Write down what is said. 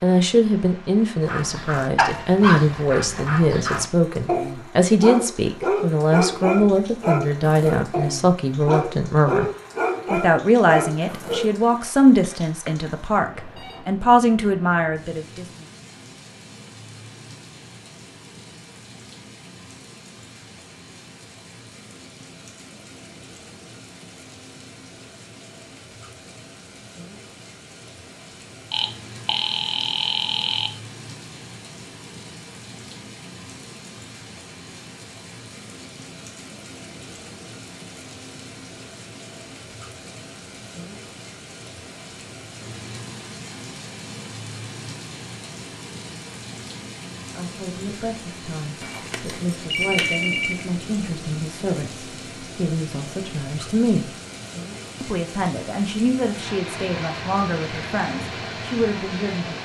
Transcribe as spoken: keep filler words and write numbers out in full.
and I should have been infinitely surprised if any other voice than his had spoken, as he did speak, when the last grumble of the thunder died out in a sulky, reluctant murmur. Without realizing it, she had walked some distance into the park, and pausing to admire a bit of distance. I told you at breakfast time that Mister Blight doesn't take much interest in his servants. He leaves all such matters to me. She was deeply offended, and she knew that if she had stayed much longer with her friends, she would have been driven to